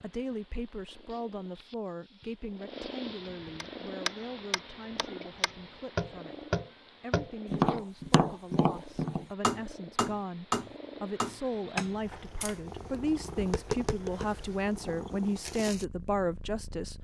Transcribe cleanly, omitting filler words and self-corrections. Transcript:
A daily paper sprawled on the floor, gaping rectangularly where a railroad timetable had been clipped from it. Everything in the room spoke of a loss, of an essence gone, of its soul and life departed. For these things Cupid will have to answer when he stands at the bar of justice,